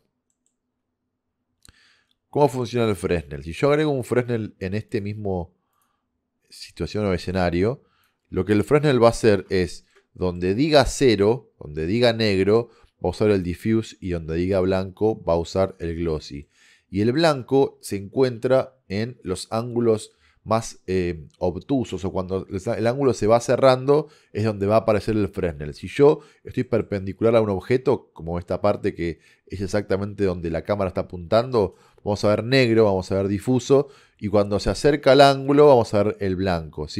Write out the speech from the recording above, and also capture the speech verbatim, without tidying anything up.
¿Cómo funciona el Fresnel? Si yo agrego un Fresnel en este mismo situación o escenario, lo que el Fresnel va a hacer es, donde diga cero, donde diga negro, va a usar el diffuse, y donde diga blanco va a usar el glossy. Y el blanco se encuentra en los ángulos más eh, obtusos, o cuando el ángulo se va cerrando es donde va a aparecer el Fresnel. Si yo estoy perpendicular a un objeto, como esta parte que es exactamente donde la cámara está apuntando, vamos a ver negro, vamos a ver difuso, y cuando se acerca al ángulo vamos a ver el blanco, ¿sí?